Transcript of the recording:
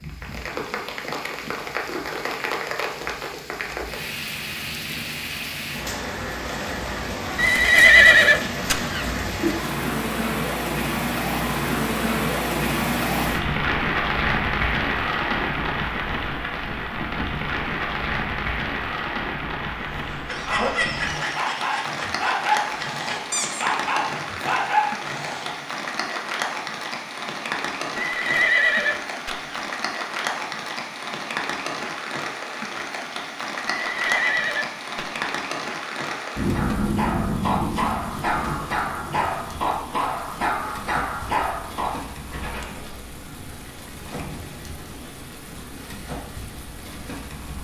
(no speech)